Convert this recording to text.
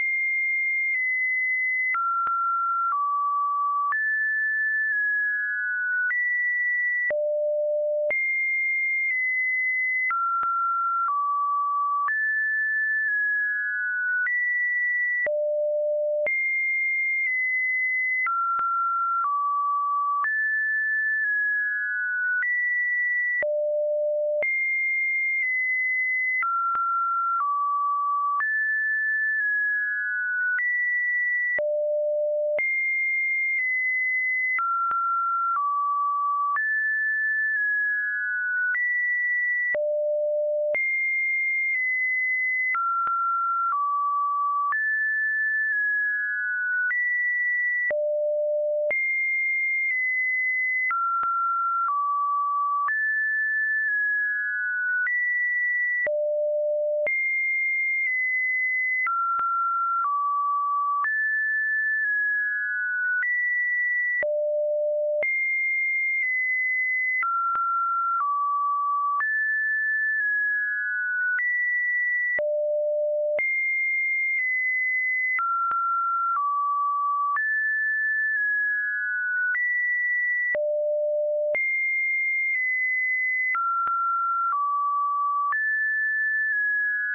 (no speech)